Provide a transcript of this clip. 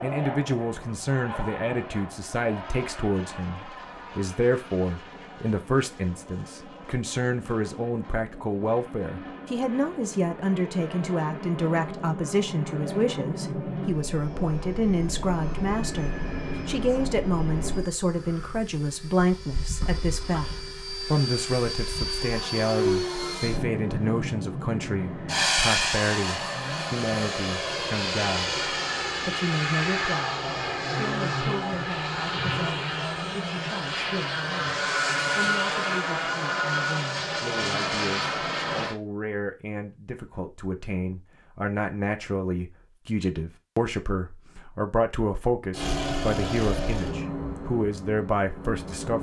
An individual's concern for the attitude society takes towards him is therefore, in the first instance, concern for his own practical welfare. He had not as yet undertaken to act in direct opposition to his wishes. He was her appointed and inscribed master. She gazed at moments with a sort of incredulous blankness at this fact. From this relative substantiality, they fade into notions of country, prosperity, humanity, and God. But she made no reply. She almost pulled her hand out of his own, which she touched with her hand. Little ideas, although rare and difficult to attain, are not naturally fugitive. Worshipper are brought to a focus by the hero's image, who is thereby first discovered.